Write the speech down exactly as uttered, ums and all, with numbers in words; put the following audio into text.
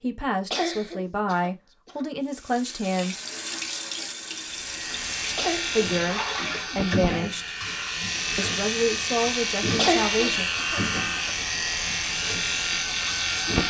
He passed swiftly by, holding in his clenched hands figure, and vanished. His resolute soul rejecting salvation.